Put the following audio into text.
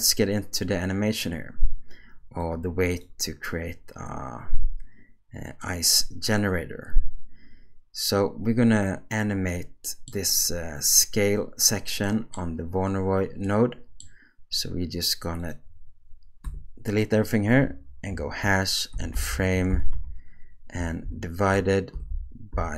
Let's get into the animation here, or the way to create ice generator. So we're gonna animate this scale section on the Voronoi node. So we're just gonna delete everything here and go hash and frame and divided by